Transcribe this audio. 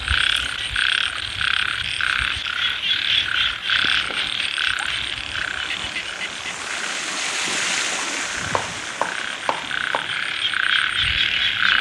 (no speech)